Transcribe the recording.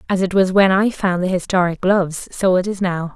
As it was when I found the historic gloves, so it is now.